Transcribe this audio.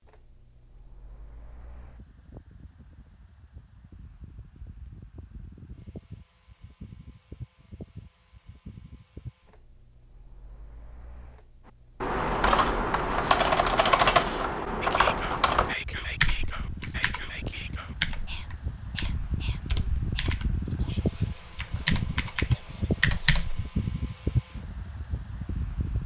(no speech)